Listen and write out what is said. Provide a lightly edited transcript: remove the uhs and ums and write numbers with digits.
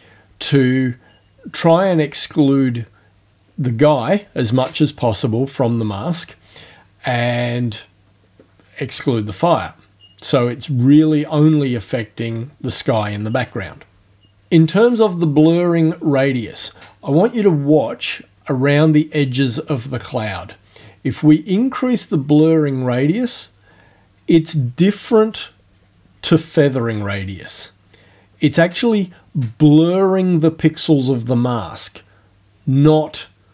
to try and exclude the guy as much as possible from the mask and exclude the fire. So it's really only affecting the sky in the background. In terms of the blurring radius, I want you to watch around the edges of the cloud. If we increase the blurring radius, it's different to feathering radius. It's actually blurring the pixels of the mask, not